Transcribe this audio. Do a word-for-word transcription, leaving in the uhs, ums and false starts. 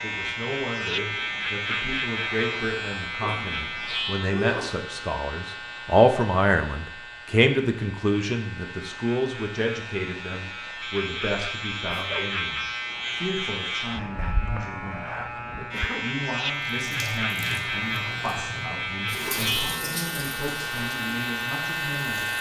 It was no wonder that the people of Great Britain and the continent, when they met such scholars, all from Ireland, came to the conclusion that the schools which educated them were the best to be found anywhere. Fearful of charming that injured woman. Meanwhile, Missus Hammond was coming fuss about him and talking and coaxing him to mean as much of him as